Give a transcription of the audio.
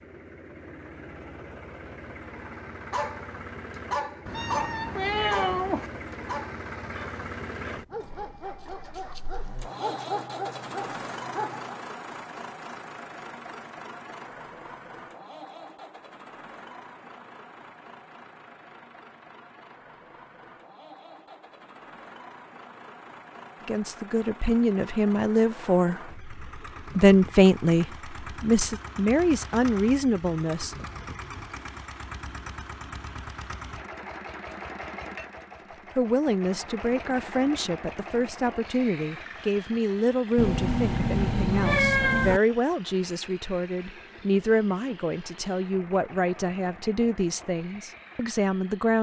Against the good opinion of him I live for. Then faintly, Miss Mary's unreasonableness. Her willingness to break our friendship at the first opportunity gave me little room to think of anything else. Very well, Jesus retorted. Neither am I going to tell you what right I have to do these things. Examine the ground.